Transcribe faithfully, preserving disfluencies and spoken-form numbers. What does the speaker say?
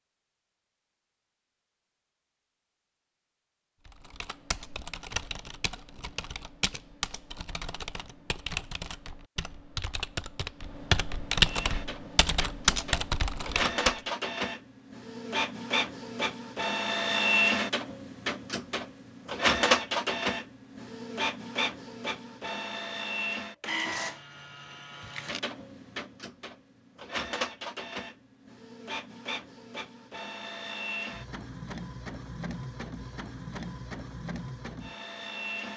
(no speech)